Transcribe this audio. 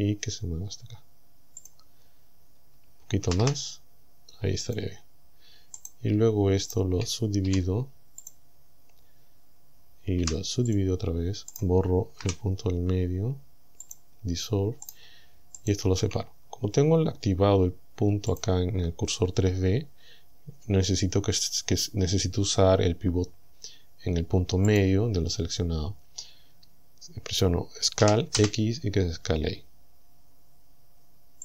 y que se mueva hasta acá. Un poquito más, ahí estaría bien. Y luego esto lo subdivido y lo subdivido otra vez, borro el punto del medio, dissolve, y esto lo separo. Como tengo activado el punto acá en el cursor 3D, necesito usar el pivot en el punto medio de lo seleccionado. Presiono Scale X y que se escale ahí.